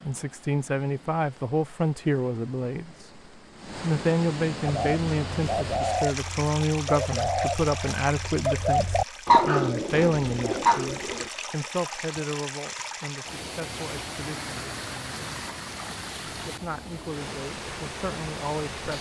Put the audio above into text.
In 1675, the whole frontier was ablaze. Nathaniel Bacon fatally attempted to spare the colonial government to put up an adequate defense, and, failing in that feat, himself headed a revolt and a successful expedition. If not equally great, was certainly always fresh